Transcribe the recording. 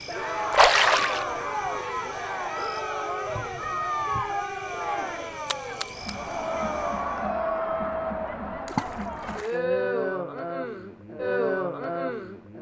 Boo.